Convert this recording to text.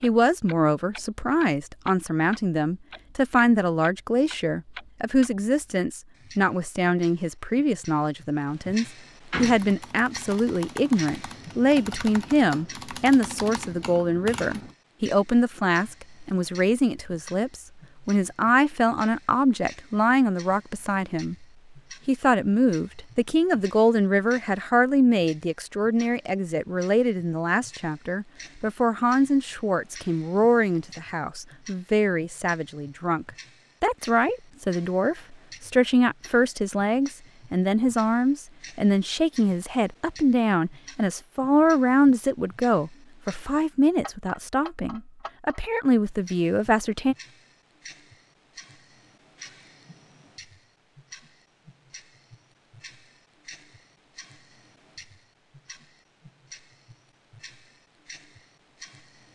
He was, moreover, surprised, on surmounting them, to find that a large glacier, of whose existence, notwithstanding his previous knowledge of the mountains, he had been absolutely ignorant, lay between him and the source of the Golden River. He opened the flask and was raising it to his lips when his eye fell on an object lying on the rock beside him. He thought it moved. The king of the Golden River had hardly made the extraordinary exit related in the last chapter before Hans and Schwartz came roaring into the house, very savagely drunk. "That's right," said the dwarf, stretching out first his legs, and then his arms, and then shaking his head up and down and as far around as it would go, for 5 minutes without stopping, apparently with the view of ascertaining.